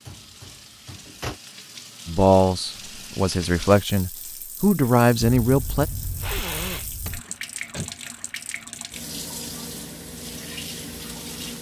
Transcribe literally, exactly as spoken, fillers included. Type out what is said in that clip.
Balls, was his reflection. Who derives any real pleasure?